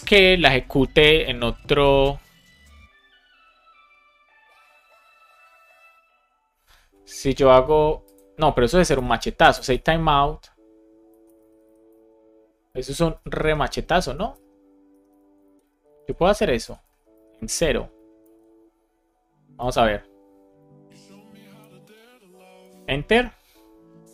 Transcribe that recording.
que la ejecute en otro... Si yo hago... No, pero eso debe ser un machetazo. Say timeout. Eso es un remachetazo, ¿no? Yo puedo hacer eso. En 0. Vamos a ver. Enter.